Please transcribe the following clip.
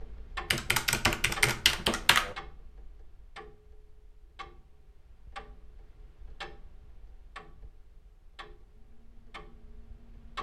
(no speech)